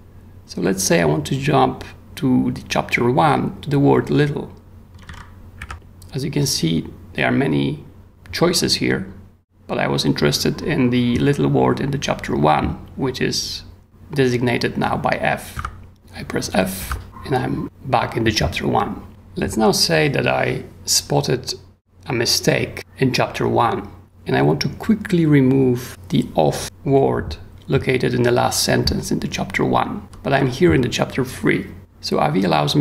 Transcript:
So let's say I want to jump to the chapter 1, to the word little. As you can see, there are many choices here, but I was interested in the little word in the chapter 1, which is designated now by F. I press F and I'm back in the chapter 1. Let's now say that I spotted a mistake in chapter 1 and I want to quickly remove the off word located in the last sentence in the chapter 1, but I'm here in the chapter 3. So AVI allows me